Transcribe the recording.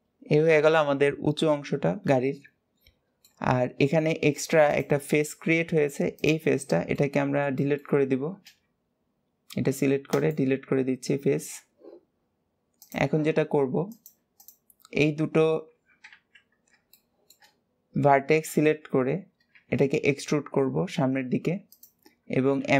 এই হয়ে গেল আমাদের উঁচু অংশটা গাড়ির। আর এখানে এক্সট্রা একটা ফেস ক্রিয়েট হয়েছে, এই ফেসটা এটাকে আমরা ডিলিট করে দিব। এটা সিলেক্ট করে ডিলিট করে দিচ্ছি ফেস। এখন যেটা করব, এই দুটো ভার্টেক্স সিলেক্ট করে এটাকে এক্সট্রুড করব সামনের দিকে এবং